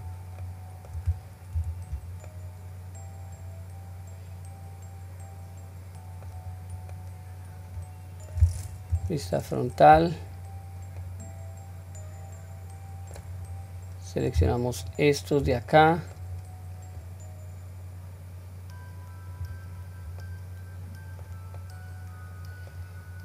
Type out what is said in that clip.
Vista frontal. Seleccionamos estos de acá.